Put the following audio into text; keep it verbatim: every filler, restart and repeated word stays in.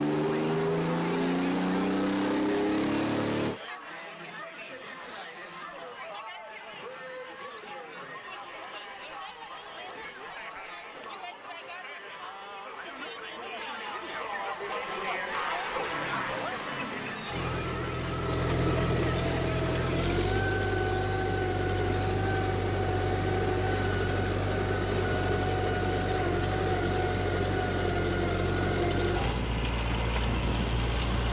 (no speech)